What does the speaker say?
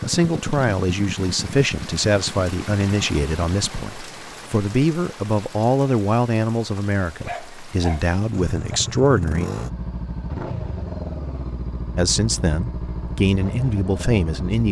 A single trial is usually sufficient to satisfy the uninitiated on this point. For the beaver, above all other wild animals of America, is endowed with an extraordinary, has since then gained an enviable fame as an Indian